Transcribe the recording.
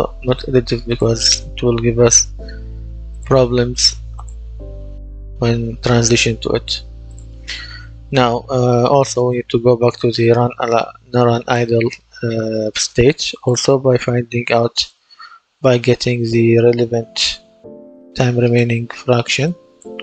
not edit it because it will give us problems when transition to it. Now also we need to go back to the run idle stage, also by finding out by getting the relevant time remaining fraction.